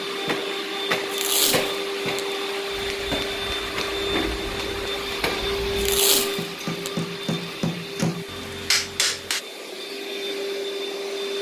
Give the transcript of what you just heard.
(no speech)